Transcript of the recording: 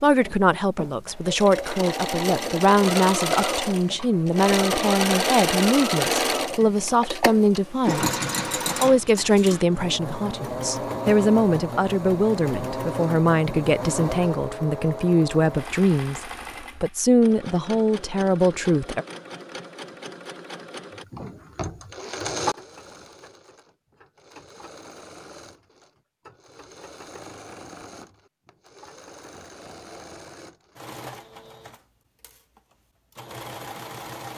Margaret could not help her looks, with the short, curled upper lip, the round, massive, upturned chin, the manner of carrying her head, her movements, full of a soft, feminine defiance, always gave strangers the impression of haughtiness. There was a moment of utter bewilderment before her mind could get disentangled from the confused web of dreams, but soon the whole terrible truth.